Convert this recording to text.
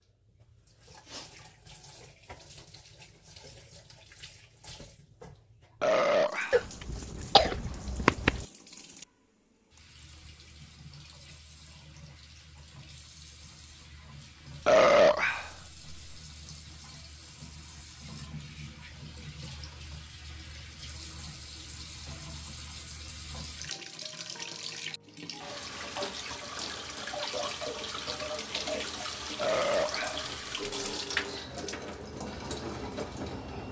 Uh, uh, uh.